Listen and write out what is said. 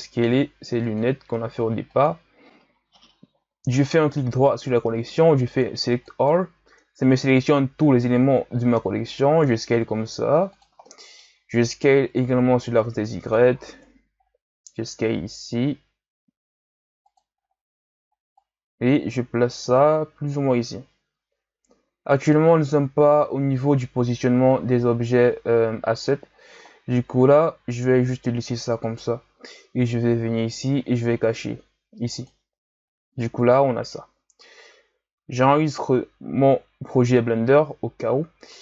scaler ces lunettes qu'on a fait au départ. Je fais un clic droit sur la collection, je fais Select All. Ça me sélectionne tous les éléments de ma collection. Je scale comme ça. Je scale également sur l'axe des Y. Je scale ici. Et je place ça plus ou moins ici. Actuellement, nous ne sommes pas au niveau du positionnement des objets assets. Du coup là, je vais juste laisser ça comme ça. Et je vais venir ici et je vais cacher ici. Du coup là, on a ça. J'enregistre mon projet Blender au cas où.